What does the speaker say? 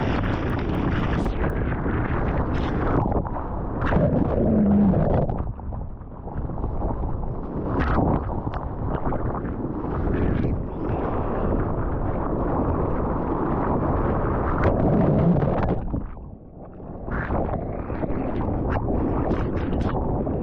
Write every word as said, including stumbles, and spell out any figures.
(no speech)